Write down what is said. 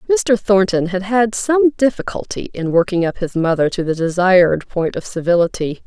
Mr. Thornton had had some difficulty in working up his mother to the desired point of civility.